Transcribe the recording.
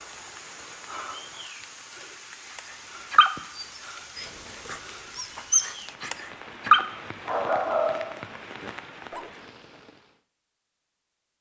(no speech)